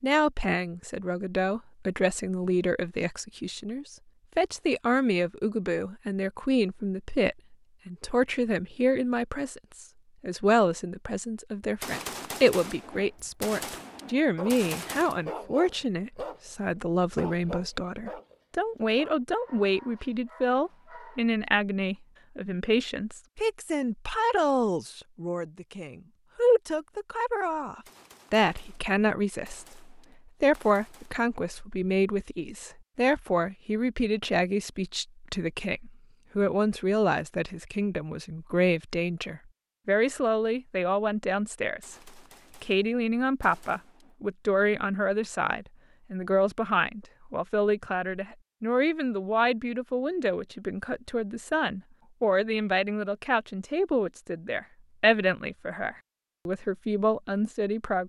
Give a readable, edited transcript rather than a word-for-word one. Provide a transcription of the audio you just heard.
"Now, Pang," said Ruggedo, addressing the leader of the executioners, "fetch the army of Oogaboo and their queen from the pit, and torture them here in my presence, as well as in the presence of their friends. It will be great sport." "Dear me, how unfortunate," sighed the lovely Rainbow's daughter. "Don't wait, oh don't wait," repeated Phil, in an agony of impatience. "Picks and puddles!" roared the king. "Who took the cover off?" That he cannot resist. Therefore, the conquest will be made with ease. Therefore, he repeated Shaggy's speech to the king, who at once realized that his kingdom was in grave danger. Very slowly, they all went downstairs, Katy leaning on Papa, with Dory on her other side, and the girls behind, while Philly clattered ahead. Nor even the wide, beautiful window which had been cut toward the sun, or the inviting little couch and table which stood there, evidently for her. With her feeble, unsteady progress,